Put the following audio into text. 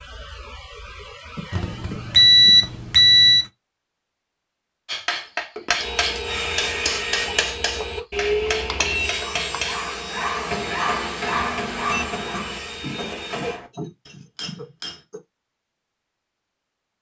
(no speech)